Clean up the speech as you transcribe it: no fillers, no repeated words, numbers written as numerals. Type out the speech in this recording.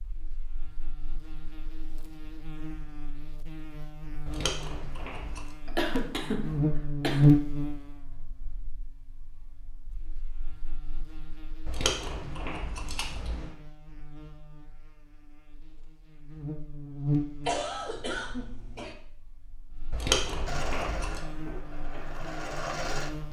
(no speech)